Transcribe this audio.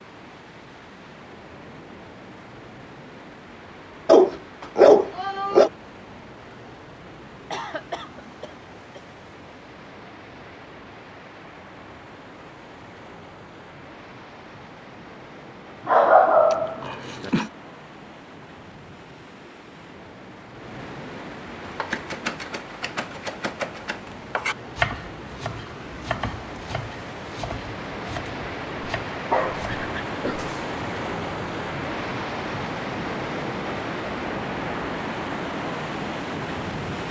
(no speech)